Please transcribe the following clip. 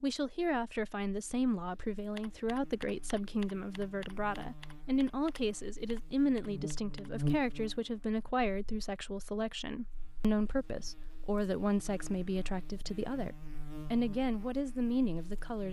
We shall hereafter find the same law prevailing throughout the great subkingdom of the vertebrata, and in all cases it is eminently distinctive of characters which have been acquired through sexual selection, unknown purpose, or that one sex may be attractive to the other. And again, what is the meaning of the colors